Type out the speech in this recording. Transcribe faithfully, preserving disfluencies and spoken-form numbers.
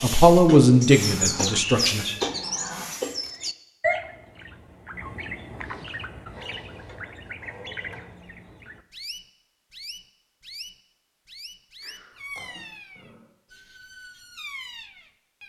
Apollo was indignant at the destruction of...